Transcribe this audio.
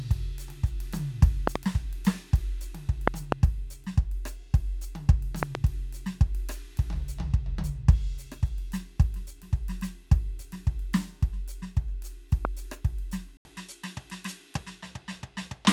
(no speech)